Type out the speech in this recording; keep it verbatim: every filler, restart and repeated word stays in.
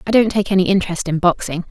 I don't take any interest in boxing.